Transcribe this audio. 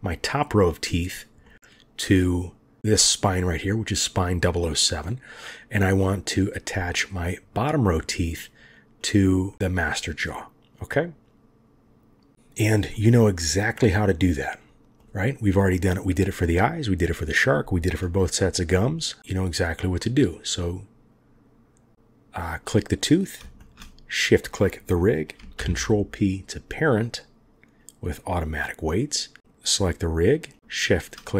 my top row of teeth to this spine right here, which is spine 007. And I want to attach my bottom row teeth to the master jaw, okay? And you know exactly how to do that, right? We've already done it. We did it for the eyes. We did it for the shark. We did it for both sets of gums. You know exactly what to do. So click the tooth, shift click the rig, Control P to parent with automatic weights. Select the rig, shift click